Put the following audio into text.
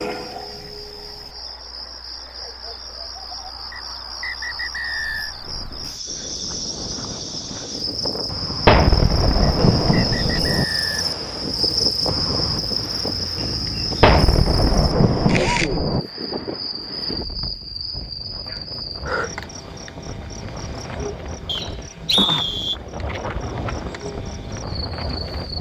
(no speech)